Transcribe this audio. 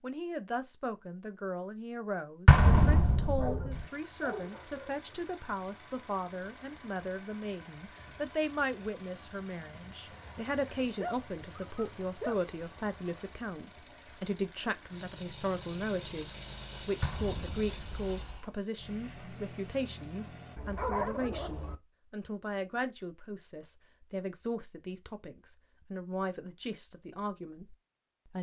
When he had thus spoken the girl and he arose, and the Prince told his 3 servants to fetch to the palace the father and mother of the maiden that they might witness her marriage. They had occasion often to support the authority of fabulous accounts, and to detract from that of historical narratives, which what the Greeks call propositions, refutations, and corroboration, until by a gradual process they have exhausted these topics, and arrive at the gist of the argument.